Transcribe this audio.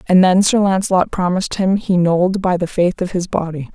And then Sir Lancelot promised him he knolled by the faith of his body.